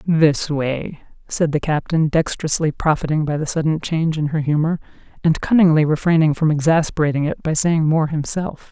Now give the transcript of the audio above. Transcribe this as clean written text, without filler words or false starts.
"This way," said the captain, dexterously profiting by the sudden change in her humor, and cunningly refraining from exasperating it by saying more himself.